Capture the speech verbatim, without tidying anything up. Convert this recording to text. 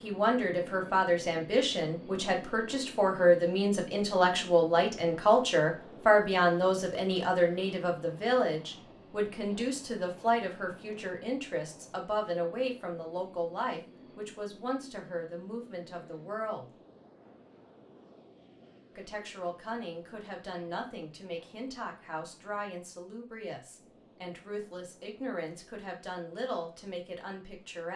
He wondered if her father's ambition, which had purchased for her the means of intellectual light and culture, far beyond those of any other native of the village, would conduce to the flight of her future interests above and away from the local life, which was once to her the movement of the world. Architectural cunning could have done nothing to make Hintock House dry and salubrious, and ruthless ignorance could have done little to make it unpicturesque.